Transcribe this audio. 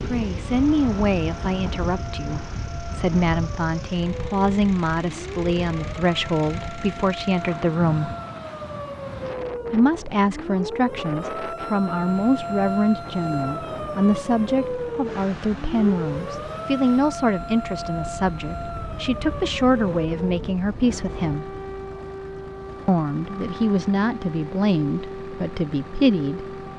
"Pray send me away if I interrupt you," said Madame Fontaine, pausing modestly on the threshold before she entered the room. "I must ask for instructions from our most reverend General on the subject of Arthur Penrose." Feeling no sort of interest in the subject, she took the shorter way of making her peace with him. Informed that he was not to be blamed, but to be pitied,